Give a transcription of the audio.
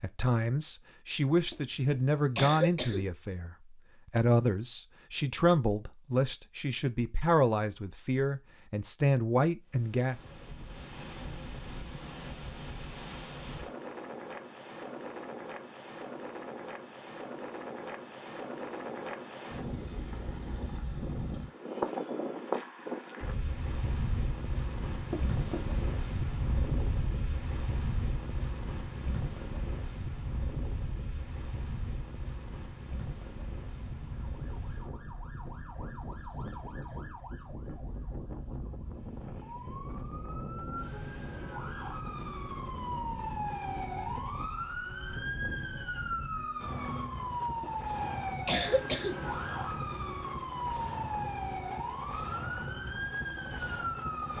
At times she wished that she had never gone into the affair. At others she trembled lest she should be paralyzed with fear and stand white and ghastly.